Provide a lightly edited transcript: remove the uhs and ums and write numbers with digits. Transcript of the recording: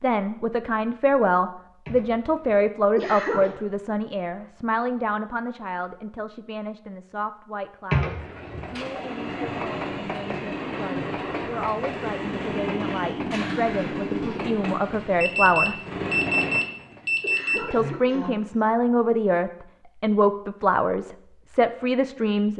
Then, with a kind farewell, the gentle fairy floated upward through the sunny air, smiling down upon the child until she vanished in the soft white clouds. Were always brightened with the radiant light and fragrant with the perfume of her fairy flower. Till spring came smiling over the earth and woke the flowers, set free the streams,